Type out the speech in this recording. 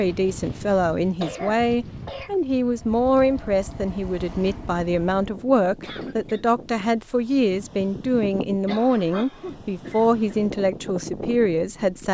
very decent fellow in his way, and he was more impressed than he would admit by the amount of work that the doctor had for years been doing in the morning before his intellectual superiors had sat